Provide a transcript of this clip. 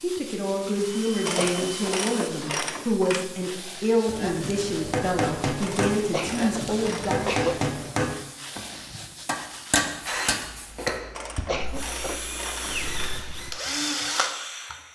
He took it all good humored man to one of them, who was an ill-conditioned fellow, began to tease old Doc.